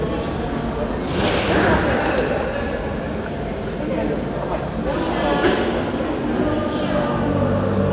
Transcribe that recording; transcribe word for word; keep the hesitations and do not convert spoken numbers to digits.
(no speech)